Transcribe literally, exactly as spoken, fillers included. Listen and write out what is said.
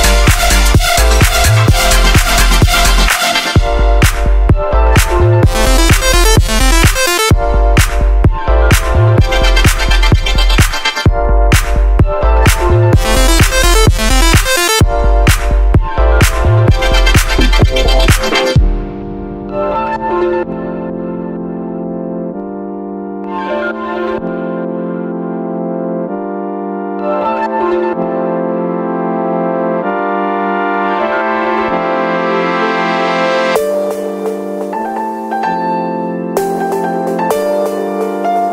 (no speech)